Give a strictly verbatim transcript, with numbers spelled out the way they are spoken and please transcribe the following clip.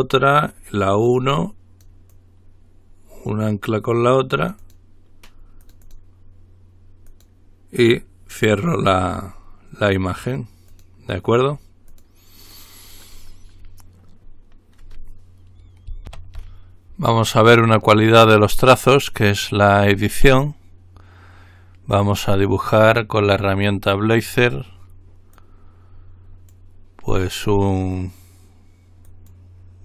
otra, la uno, una ancla con la otra y cierro la, la imagen, ¿de acuerdo? Vamos a ver una cualidad de los trazos, que es la edición. Vamos a dibujar con la herramienta Blazor pues un